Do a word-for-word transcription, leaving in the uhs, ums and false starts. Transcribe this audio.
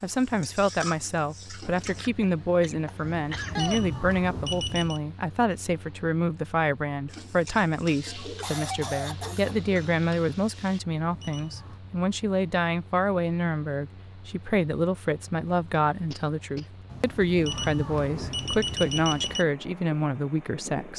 I've sometimes felt that myself, but after keeping the boys in a ferment and nearly burning up the whole family, I thought it safer to remove the firebrand, for a time at least, said Mister Bear. Yet the dear grandmother was most kind to me in all things, and when she lay dying far away in Nuremberg, she prayed that little Fritz might love God and tell the truth. Good for you, cried the boys, quick to acknowledge courage even in one of the weaker sex.